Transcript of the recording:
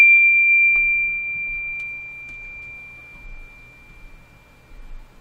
(no speech)